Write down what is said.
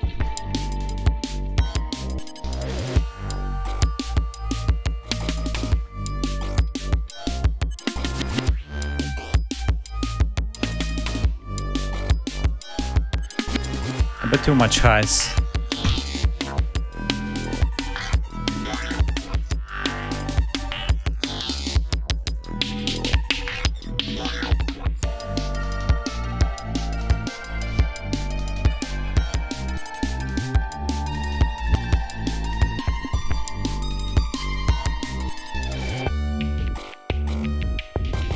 A bit too much highs.